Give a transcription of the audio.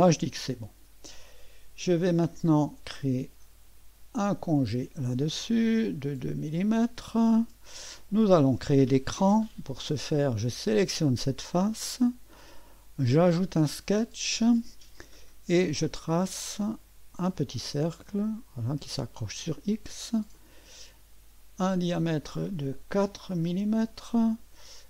je dis que c'est bon. Je vais maintenant créer un congé là-dessus de 2 mm. Nous allons créer l'écran. Pour ce faire, je sélectionne cette face, j'ajoute un sketch et je trace un petit cercle, voilà, qui s'accroche sur X, un diamètre de 4 mm